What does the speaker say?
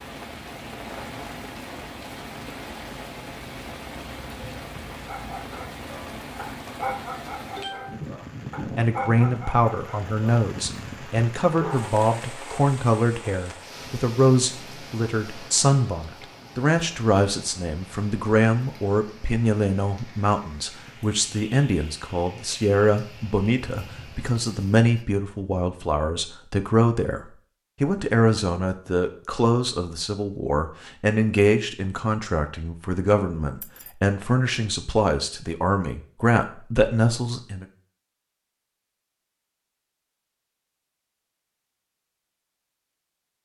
and a grain of powder on her nose, and covered her bobbed, corn-colored hair with a rose-littered sunbonnet. The ranch derives its name from the Graham or Pinaleno Mountains, which the Indians called the Sierra Bonita because of the many beautiful wildflowers that grow there. He went to Arizona at the close of the Civil War and engaged in contracting for the government and furnishing supplies to the Army Grant that nestles in a